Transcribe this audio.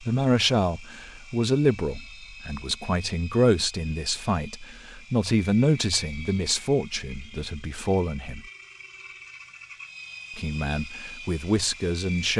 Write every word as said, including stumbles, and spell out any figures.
The Maréchal was a liberal and was quite engrossed in this fight, not even noticing the misfortune that had befallen him. A man with whiskers and